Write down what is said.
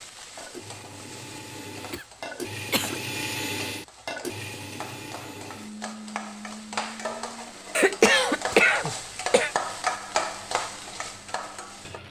(no speech)